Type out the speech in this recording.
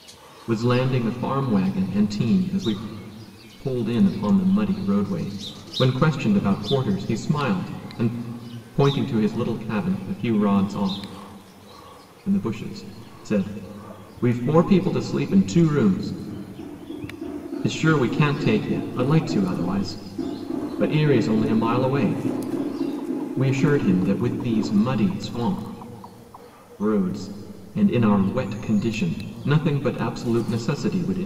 was landing the farm wagon and team as we pulled in upon the muddy roadway. When questioned about quarters, he smiled, and pointing to his little cabin a few rods off in the bushes, said, "We've 4 people to sleep in 2 rooms. It's sure we can't take you. I'd like to otherwise. But Erie's only a mile away." We assured him that with these muddy swamp roads and in our wet condition, nothing but absolute necessity would